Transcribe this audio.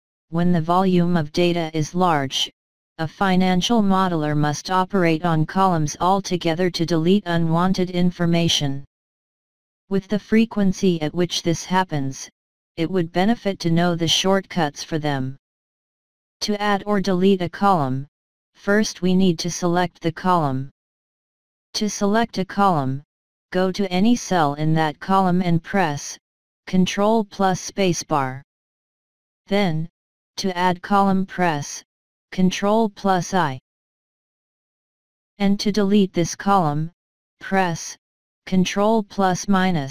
When the volume of data is large, a financial modeler must operate on columns altogether to delete unwanted information. With the frequency at which this happens, it would benefit to know the shortcuts for them. To add or delete a column, first we need to select the column. To select a column, go to any cell in that column and press Ctrl plus spacebar. Then, to add column, press Ctrl plus I. And to delete this column, press Ctrl plus minus.